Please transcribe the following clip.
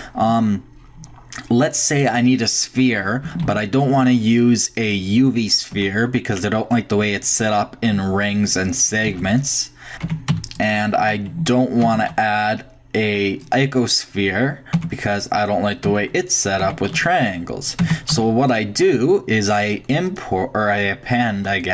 Let's say I need a sphere, but I don't want to use a UV sphere because I don't like the way it's set up in rings and segments. And I don't want to add a icosphere because I don't like the way it's set up with triangles. So what I do is I import, or I append, I guess,